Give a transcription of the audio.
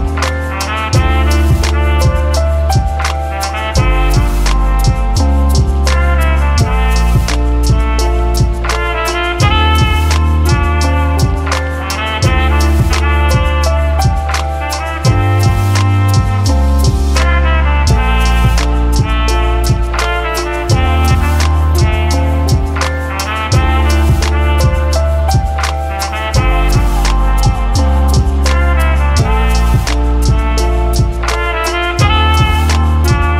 (no speech)